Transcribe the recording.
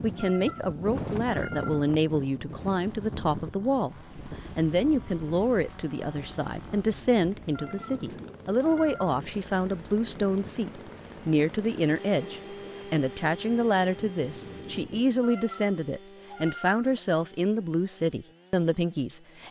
We can make a rope ladder that will enable you to climb to the top of the wall, and then you can lower it to the other side and descend into the city." A little way off she found a blue stone seat, near to the inner edge, and attaching the ladder to this, she easily descended it and found herself in the Blue City. And the Pinkies,